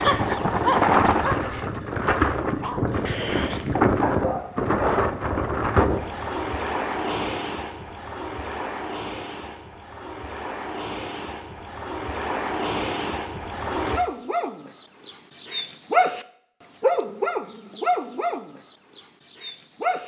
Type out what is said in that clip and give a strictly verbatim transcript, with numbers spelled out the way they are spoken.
(no speech)